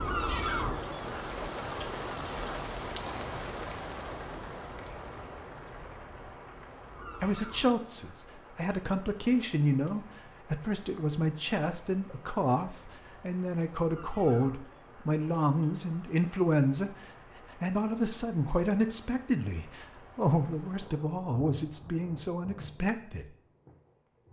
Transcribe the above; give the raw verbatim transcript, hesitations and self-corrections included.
I was at Schultz's. I had a complication, you know. At first it was my chest and a cough, and then I caught a cold, my lungs and influenza, and all of a sudden, quite unexpectedly. Oh, the worst of all was its being so unexpected.